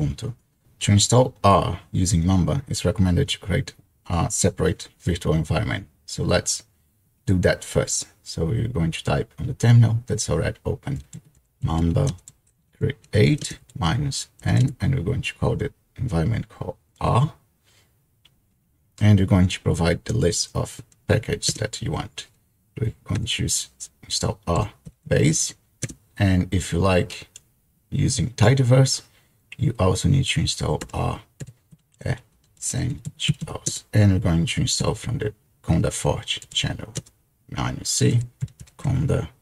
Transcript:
Ubuntu. To install R using Mamba, it's recommended to create a separate virtual environment. So let's do that first. So we're going to type on the terminal that's already open, Mamba create -n, and we're going to call the environment called R. And you're going to provide the list of packages that you want. We're going to choose install R base. And if you like using Tidyverse, you also need to install R essentials. And we're going to install from the Conda Forte channel -c Conda